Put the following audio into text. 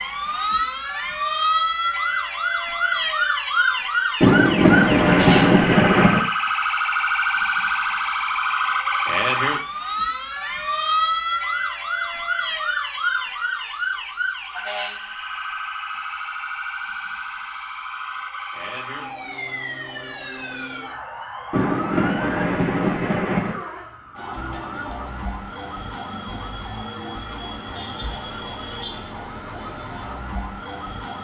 And here. And here.